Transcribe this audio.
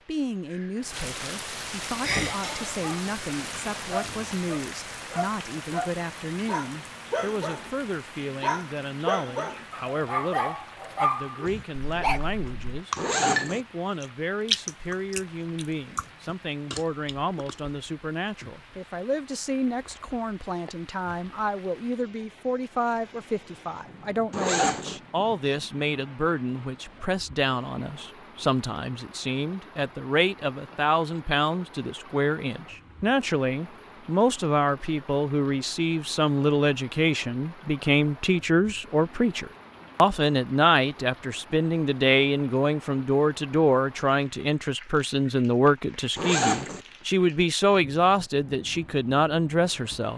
Being a newspaper, he thought he ought to say nothing except what was news, not even good afternoon. There was a further feeling that a knowledge, however little, of the Greek and Latin languages would make one a very superior human being, something bordering almost on the supernatural. If I live to see next corn planting time, I will either be 45 or 55. I don't know which. All this made a burden which pressed down on us. Sometimes, it seemed, at the rate of 1,000 pounds to the square inch. Naturally, most of our people who received some little education became teachers or preachers. Often at night, after spending the day in going from door to door trying to interest persons in the work at Tuskegee, she would be so exhausted that she could not undress herself.